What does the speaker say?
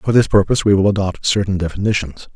For this purpose, we will adopt certain definitions.